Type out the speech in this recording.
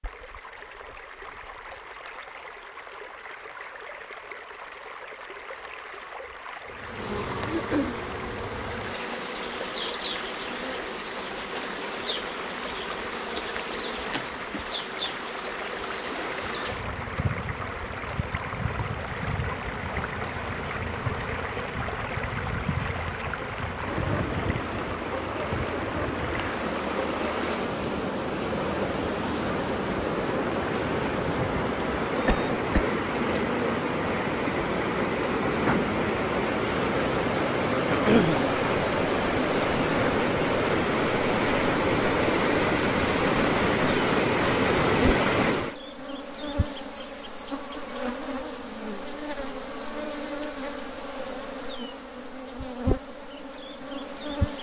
(no speech)